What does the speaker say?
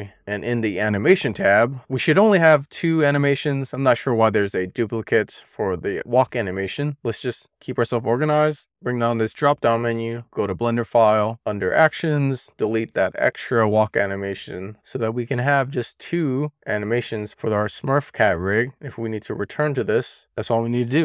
And in the animation tab, we should only have 2 animations. I'm not sure why there's a duplicate for the walk animation. Let's just keep ourselves organized. Bring down this drop-down menu, go to Blender File, under Actions, delete that extra walk animation so that we can have just 2 animations for our Smurf cat rig. If we need to return to this, that's all we need to do.